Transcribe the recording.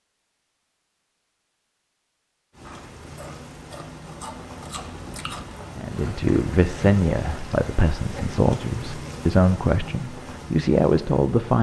And into Visenya by the peasants and soldiers. His own question. You see, I was told the